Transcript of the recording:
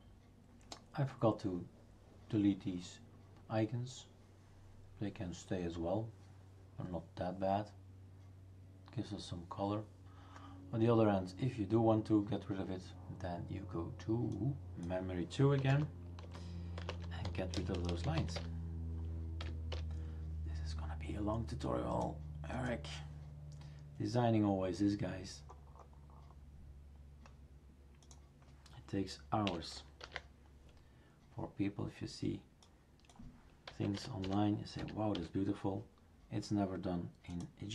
I forgot to delete these icons. They can stay as well, but not that bad. Gives us some color. On the other hand, if you do want to get rid of it, then you go to memory 2 again and get rid of those lines. This is gonna be a long tutorial, Eric. Designing always is, guys. It takes hours. For people, if you see things online, you say, wow, that's beautiful. It's never done in a